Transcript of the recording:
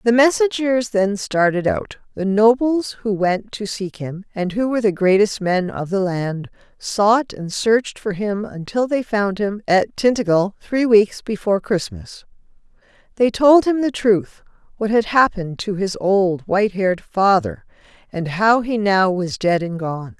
The messengers then started out. The nobles who went to seek him, and who were the greatest men of the land, sought and searched for him until they found him at Tintagel 3 weeks before Christmas. They told him the truth, what had happened to his old white-haired father, and how he now was dead and gone.